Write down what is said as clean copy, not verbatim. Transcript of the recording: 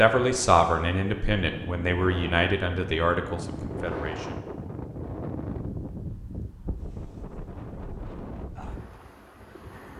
severally sovereign and independent when they were united under the Articles of Confederation.